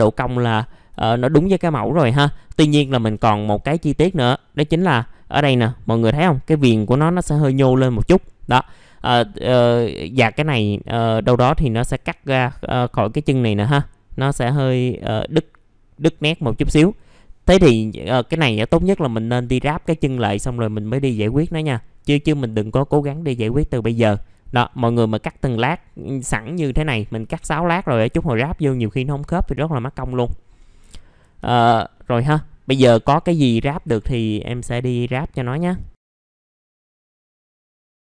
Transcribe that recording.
độ cong là nó đúng với cái mẫu rồi ha. Tuy nhiên là mình còn một cái chi tiết nữa, đó chính là ở đây nè, mọi người thấy không, cái viền của nó sẽ hơi nhô lên một chút đó. Và cái này đâu đó thì nó sẽ cắt ra khỏi cái chân này nè ha, nó sẽ hơi đứt nét một chút xíu. Thế thì cái này tốt nhất là mình nên đi ráp cái chân lại xong rồi mình mới đi giải quyết nó nha, chứ mình đừng có cố gắng đi giải quyết từ bây giờ đó. Mọi người mà cắt từng lát sẵn như thế này, mình cắt 6 lát rồi chút hồi ráp vô nhiều khi nó không khớp thì rất là mất công luôn. Rồi ha, bây giờ có cái gì ráp được thì em sẽ đi ráp cho nó nhé.